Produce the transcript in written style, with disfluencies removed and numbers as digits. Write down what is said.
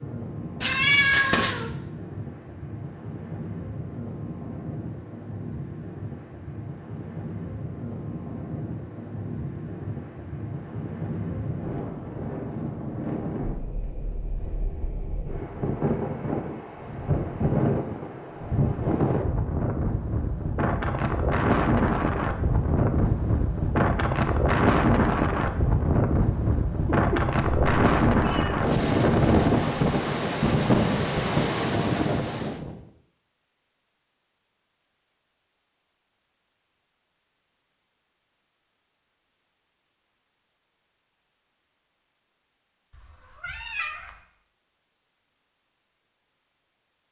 (no speech)